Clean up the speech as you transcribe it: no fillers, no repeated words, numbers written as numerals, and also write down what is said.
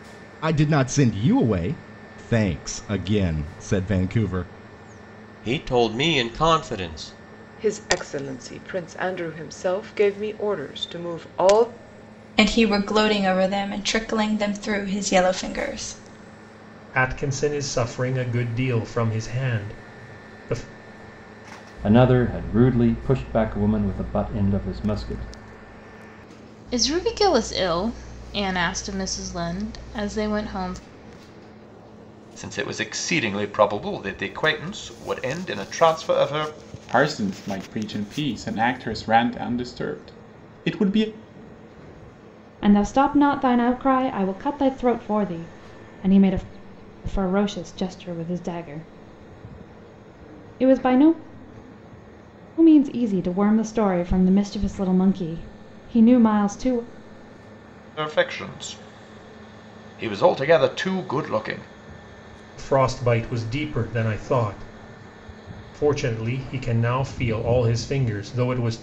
I did not send you away. Thanks again, said Vancouver. He told me in confidence. His Excellency, Prince Andrew himself, gave me orders to move all... And he were gloating over them and trickling them through his yellow fingers. Atkinson is suffering a good deal from his hand. Another had rudely pushed back a woman with the butt end of his musket. Is Ruby Gillis ill? Anne asked of Mrs. Lynde as they went home. Since it was exceedingly probable that the acquaintance would end in a transfer of her... Parsons might preach in peace and actors rant undisturbed. It would be... And thou stop not thine outcry, I will cut thy throat for thee. And he made a ferocious gesture with his dagger. It was by no means easy to worm the story from the mischievous little monkey. He knew Miles too... Her affections. He was altogether too good-looking. Frostbite was deeper than I thought. Fortunately, he can now feel all his fingers, though it was